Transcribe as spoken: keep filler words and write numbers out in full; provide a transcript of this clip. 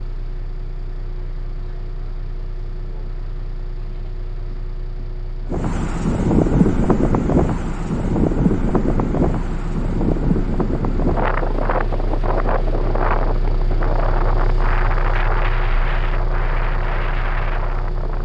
(no speech)